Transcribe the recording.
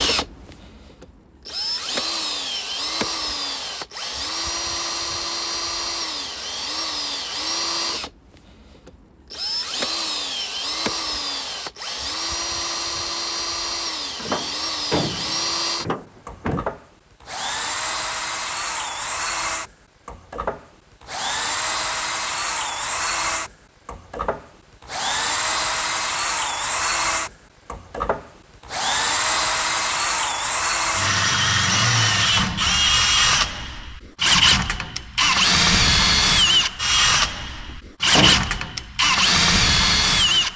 (no speech)